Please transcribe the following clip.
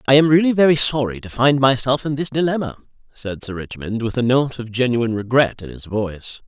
"I am really very sorry to find myself in this dilemma," said Sir Richmond, with a note of genuine regret in his voice.